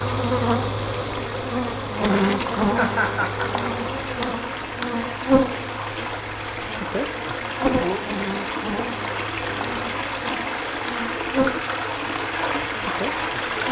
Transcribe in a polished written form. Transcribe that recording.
Okay.